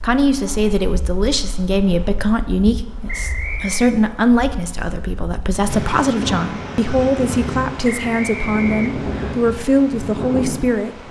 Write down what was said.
Connie used to say that it was delicious and gave me a piquant uniqueness, a certain unlikeness to other people that possessed a positive charm. Behold, as he clapped his hands upon them, they were filled with the Holy Spirit